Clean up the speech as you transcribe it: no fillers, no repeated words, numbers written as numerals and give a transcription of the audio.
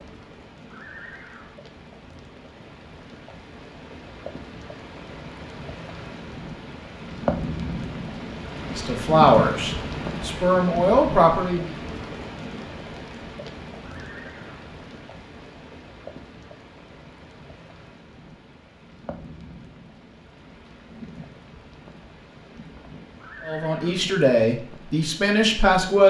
Next to flowers. Sperm oil, property. On Easter Day, the Spanish Pascua